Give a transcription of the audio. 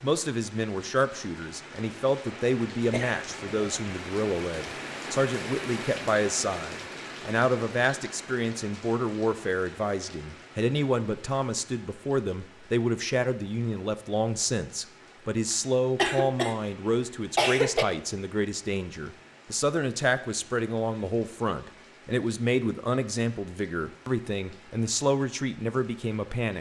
Most of his men were sharpshooters, and he felt that they would be a match for those whom the guerrilla led. Sergeant Whitley kept by his side, and out of a vast experience in border warfare advised him. Had anyone but Thomas stood before them, they would have shattered the Union left long since. But his slow, calm mind rose to its greatest heights in the greatest danger. The Southern attack was spreading along the whole front, and it was made with unexampled vigor. Everything, and the slow retreat never became a panic.